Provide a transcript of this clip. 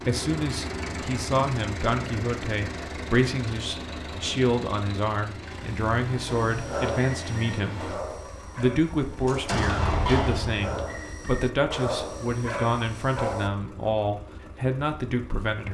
As soon as he saw him, Don Quixote, bracing his shield on his arm and drawing his sword, advanced to meet him. The Duke with boar spear did the same, but the Duchess would have gone in front of them all had not the Duke prevented her.